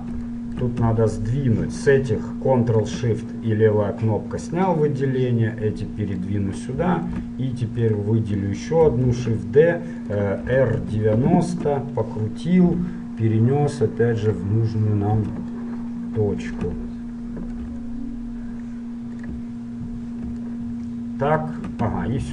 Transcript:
Тут надо сдвинуть. С этих Ctrl-Shift и левая кнопка снял выделение, эти передвину сюда. И теперь выделю еще одну, Shift-D, R90, покрутил, перенес опять же в нужную нам точку. Так, ага, и все.